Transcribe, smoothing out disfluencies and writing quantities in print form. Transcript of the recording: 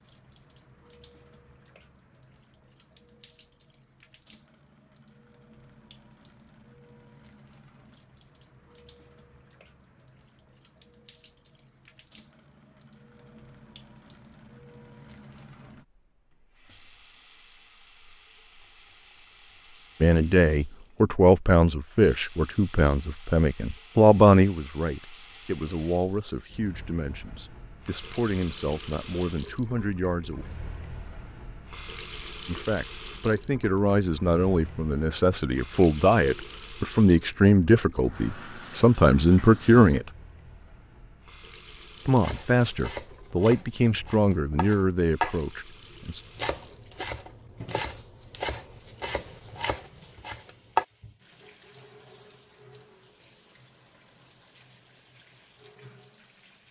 in a day, or 12 pounds of fish, or 2 pounds of pemmican. Blaubani was right. It was a walrus of huge dimensions, disporting himself not more than 200 yards away. In fact, but I think it arises not only from the necessity of full diet, but from the extreme difficulty, sometimes in procuring it. Come on, faster. The light became stronger the nearer they approached.